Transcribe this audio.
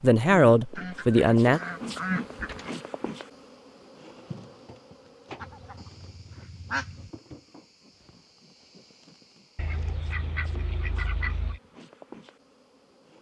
Then Harold, with the